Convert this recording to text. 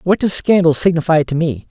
What does scandal signify to me?